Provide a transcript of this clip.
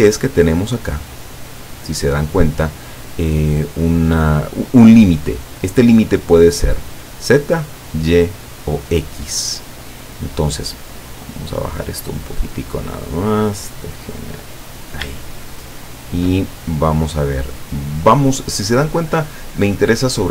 es que tenemos acá, si se dan cuenta, un límite. Este límite puede ser Z, Y o X. Entonces, vamos a bajar esto un poquitico nada más. Ahí. Y vamos a ver. Si se dan cuenta, me interesa sobre